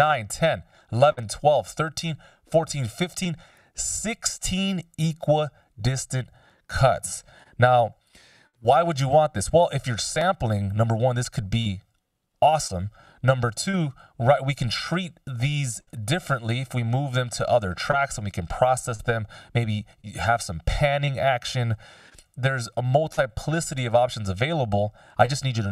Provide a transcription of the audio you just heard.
9, 10, 11, 12, 13, 14, 15, 16 equidistant cuts. Now, why would you want this? Well, if you're sampling, number one, this could be awesome. Number two, right, we can treat these differently if we move them to other tracks and we can process them, maybe have some panning action. There's a multiplicity of options available. I just need you to